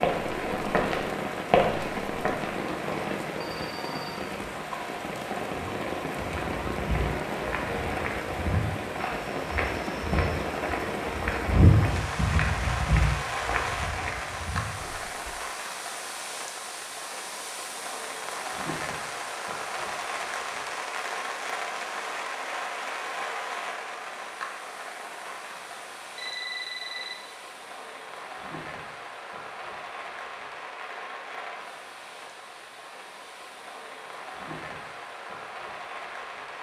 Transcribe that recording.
(no speech)